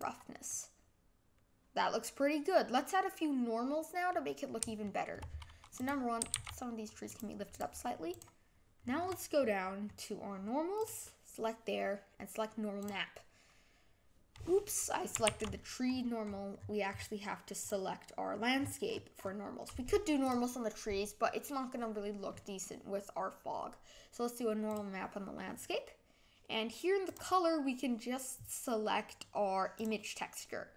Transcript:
roughness. That looks pretty good. Let's add a few normals now to make it look even better. So number one, some of these trees can be lifted up slightly. Now let's go down to our normals, select there, and select normal map. Oops, I selected the tree normal. We actually have to select our landscape for normals. We could do normals on the trees, but it's not going to really look decent with our fog. So let's do a normal map on the landscape. And here in the color, we can just select our image texture.